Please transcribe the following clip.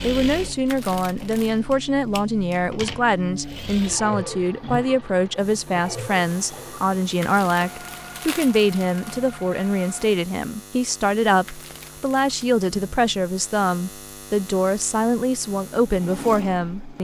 They were no sooner gone than the unfortunate Laudonnière was gladdened in his solitude by the approach of his fast friends, Ottigny and Arlac, who conveyed him to the fort and reinstated him. He started up. The latch yielded to the pressure of his thumb. The door silently swung open before him.